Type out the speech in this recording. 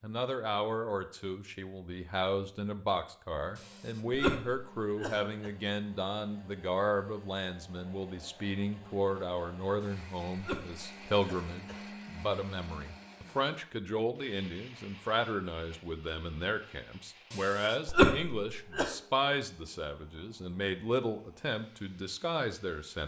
Another hour or two she will be housed in a box-car, and we, her crew, having again donned the garb of landsmen, will be speeding toward our northern home, this pilgrimage but a memory. The French cajoled the Indians and fraternized with them in their camps, whereas the English despised the savages and made little attempt to disguise their sentiments.